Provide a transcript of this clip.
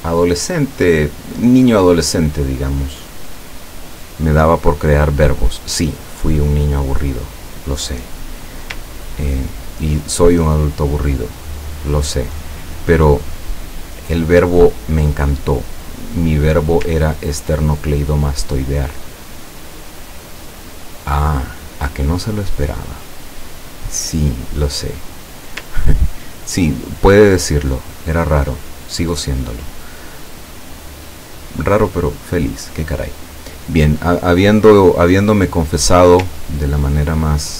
adolescente, niño adolescente, digamos, me daba por crear verbos. Sí, fui un niño aburrido, lo sé. Y soy un adulto aburrido, lo sé. Pero el verbo me encantó. Mi verbo era esternocleidomastoidear. Ah, ¿a que no se lo esperaba? Sí, lo sé. Sí, puede decirlo. Era raro. Sigo siéndolo. Raro pero feliz. Qué caray. Bien, habiéndome confesado de la manera más